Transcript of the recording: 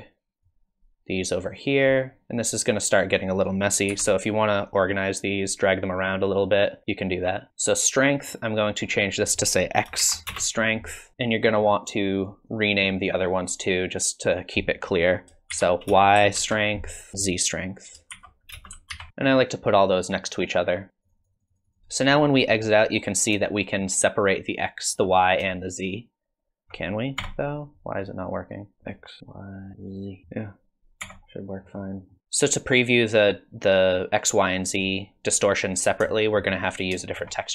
these over here, and this is going to start getting a little messy. So if you want to organize these, drag them around a little bit, you can do that. So strength, I'm going to change this to say X strength, and you're going to want to rename the other ones too, just to keep it clear. So Y strength, Z strength. And I like to put all those next to each other. So now when we exit out, you can see that we can separate the X, the Y, and the Z. Can we, though? Why is it not working? X, Y, Z. Yeah. Should work fine. So to preview the X, Y, and Z distortion separately, we're going to have to use a different texture.